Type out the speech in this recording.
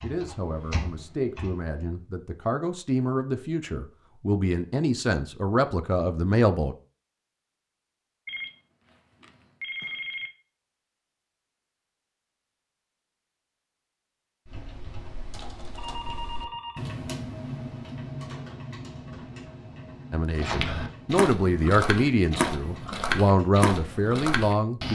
It is, however, a mistake to imagine that the cargo steamer of the future will be in any sense a replica of the mailboat. Notably, the Archimedean screw wound round a fairly long